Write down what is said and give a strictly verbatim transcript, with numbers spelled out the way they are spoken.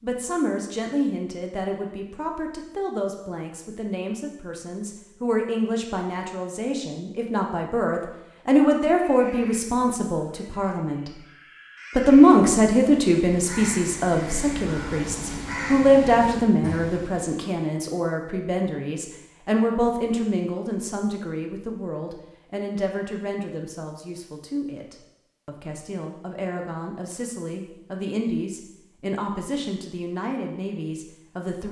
But Summers gently hinted that it would be proper to fill those blanks with the names of persons who were English by naturalization, if not by birth, and who would therefore be responsible to Parliament. But the monks had hitherto been a species of secular priests, who lived after the manner of the present canons or prebendaries, and were both intermingled in some degree with the world, and endeavored to render themselves useful to it, of Castile, of Aragon, of Sicily, of the Indies, in opposition to the united navies of the three